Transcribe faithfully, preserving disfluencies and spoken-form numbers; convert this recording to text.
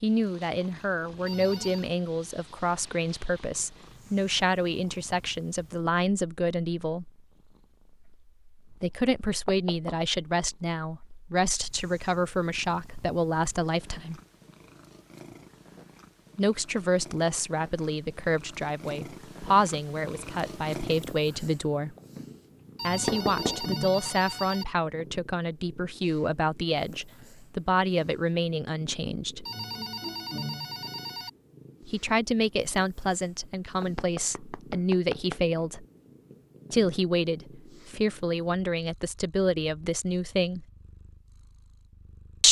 He knew that in her were no dim angles of cross-grained purpose, no shadowy intersections of the lines of good and evil. They couldn't persuade me that I should rest now, rest to recover from a shock that will last a lifetime. Noakes traversed less rapidly the curved driveway, pausing where it was cut by a paved way to the door. As he watched, the dull saffron powder took on a deeper hue about the edge, the body of it remaining unchanged. He tried to make it sound pleasant and commonplace, and knew that he failed. Still he waited, fearfully wondering at the stability of this new thing.